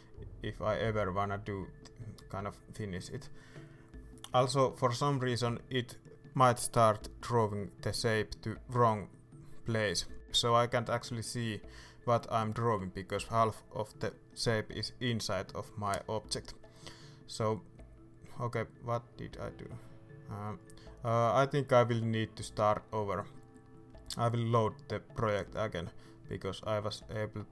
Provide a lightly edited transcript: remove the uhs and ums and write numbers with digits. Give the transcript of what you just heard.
if I ever wanna do kind of finish it. Also, for some reason it might start drawing the shape to wrong place, so I can't actually see what I'm drawing because half of the shape is inside of my object. So okay, what did I do? I think I will need to start over. I will load the project again because I was able